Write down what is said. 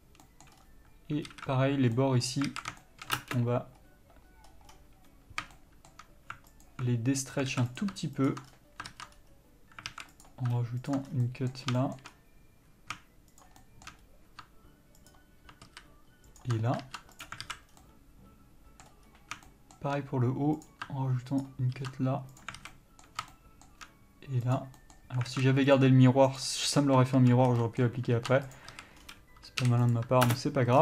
Et pareil, les bords ici, on va les destretch un tout petit peu en rajoutant une cut là et là. Pareil pour le haut en rajoutant une cut là et là. Alors si j'avais gardé le miroir, ça me l'aurait fait un miroir, j'aurais pu l'appliquer après. C'est pas malin de ma part, mais c'est pas grave.